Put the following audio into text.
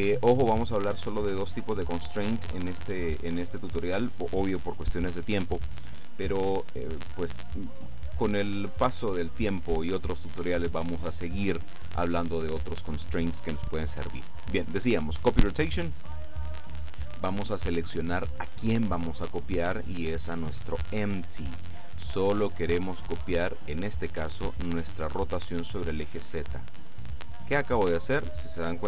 Ojo, vamos a hablar solo de dos tipos de constraint en este tutorial, obvio por cuestiones de tiempo, pero pues con el paso del tiempo y otros tutoriales vamos a seguir hablando de otros constraints que nos pueden servir. Bien, decíamos copy rotation. Vamos a seleccionar a quién vamos a copiar y es a nuestro empty. Solo queremos copiar, en este caso, nuestra rotación sobre el eje Z. ¿Qué acabo de hacer? Si se dan cuenta,